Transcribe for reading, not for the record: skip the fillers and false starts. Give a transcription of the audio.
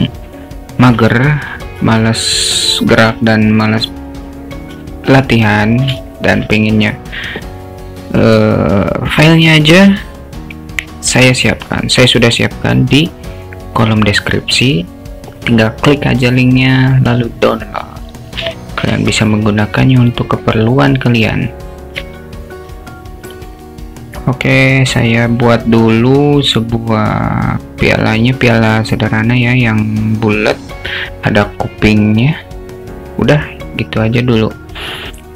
mager, malas gerak dan malas latihan, dan pengennya filenya aja saya sudah siapkan di kolom deskripsi. Tinggal klik aja linknya lalu download. Kalian bisa menggunakannya untuk keperluan kalian. Oke, saya buat dulu sebuah pialanya, piala sederhana ya, yang bulat, ada kupingnya. Udah gitu aja dulu.